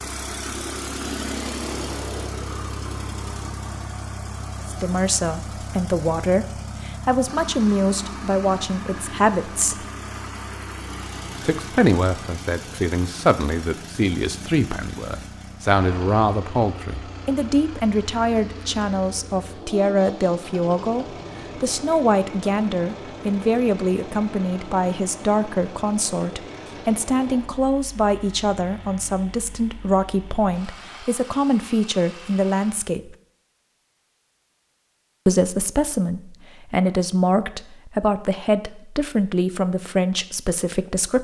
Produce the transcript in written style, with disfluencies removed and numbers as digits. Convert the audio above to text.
The Marsa and the water, I was much amused by watching its habits. 6 pennyworth, I said, feeling suddenly that Celia's 3 pennyworth sounded rather paltry. In the deep and retired channels of Tierra del Fuego, the snow-white gander, invariably accompanied by his darker consort, and standing close by each other on some distant rocky point, is a common feature in the landscape. It possesses a specimen, and it is marked about the head differently from the French specific description.